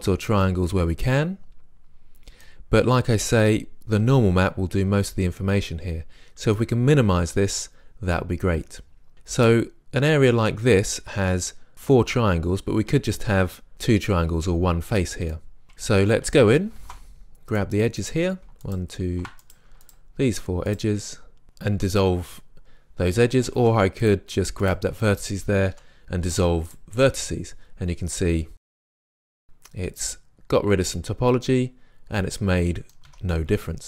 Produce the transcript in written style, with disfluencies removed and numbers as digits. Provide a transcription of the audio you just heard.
or triangles where we can. But like I say, the normal map will do most of the information here. So if we can minimize this, that would be great. So an area like this has 4 triangles, but we could just have 2 triangles or 1 face here. So let's go in, grab the edges here, 1, 2, these 4 edges, and dissolve those edges, or I could just grab that vertices there and dissolve vertices, and you can see it's got rid of some topology and it's made no difference.